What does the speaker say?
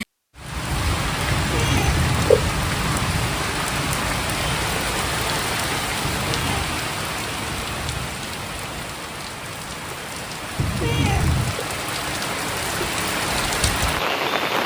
(no speech)